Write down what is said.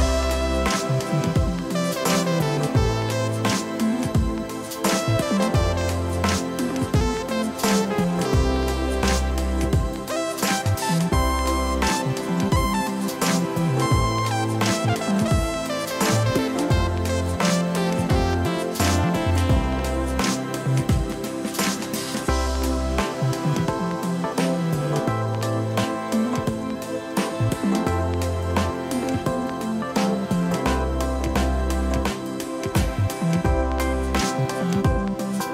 (no speech)